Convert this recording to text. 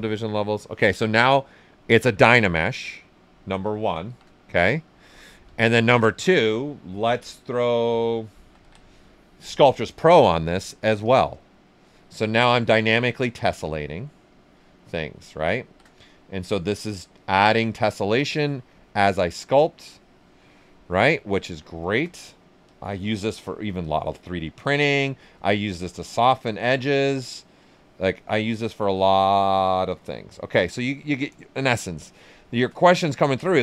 division levels. Okay, so now it's a Dynamesh, number 1. Okay. And then number 2, let's throw Sculptris Pro on this as well. So now I'm dynamically tessellating things, right? And so this is adding tessellation as I sculpt, right? Which is great. I use this for even a lot of 3D printing. I use this to soften edges. Like, I use this for a lot of things. Okay, so you get, in essence, your questions coming through